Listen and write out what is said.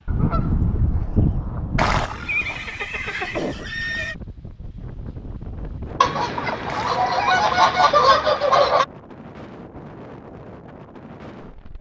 (no speech)